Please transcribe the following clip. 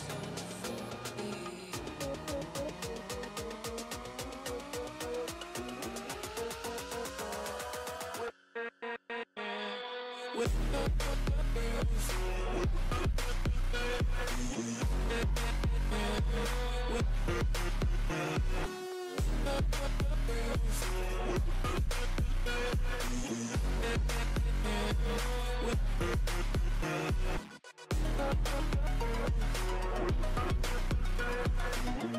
(no speech)